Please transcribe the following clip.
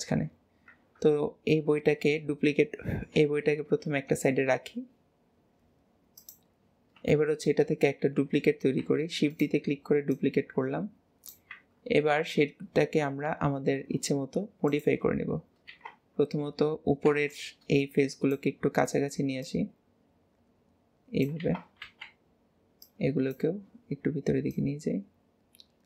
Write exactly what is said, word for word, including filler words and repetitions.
মাঝখানে। তো এই বইটাকে ডুপ্লিকেট এই বইটাকে প্রথমে একটা সাইডে রাখি। এবার হচ্ছে এটা থেকে একটা ডুপ্লিকেট তৈরি করি, শিফট ডিতে ক্লিক করে ডুপ্লিকেট করলাম। এবার সেটাকে আমরা আমাদের ইচ্ছে মতো মডিফাই করে নেব। প্রথমত উপরের এই ফেসগুলোকে একটু কাছাকাছি নিয়ে আসি, এইভাবে এগুলোকেও একটু ভিতরের দিকে নিয়ে যাই।